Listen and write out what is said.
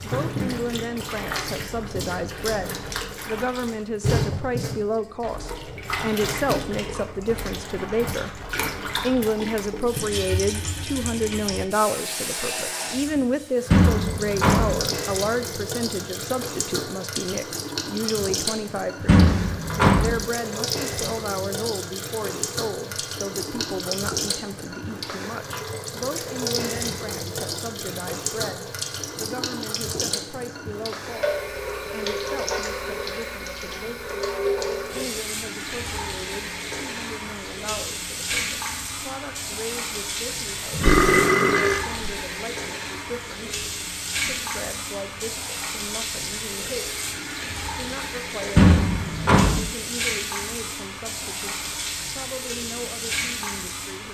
Both England and France have subsidized bread. The government has set a price below cost, and itself makes up the difference to the baker. England has appropriated $200 million for the purpose. Even with this post-grade flour, a large percentage of substitute must be mixed, usually 25%. Their bread must be 12 hours old before it is sold, so that people will not be tempted to eat too much. Both England and France have subsidized bread. The government has set a price below cost, and itself makes up the difference to the baker. England has appropriated $200 million for the purpose. Products raised with bakery standard of lightness is different. Thick breads like biscuits and muffins and cakes do not require and can easily be made from substitutes. Probably no other food industry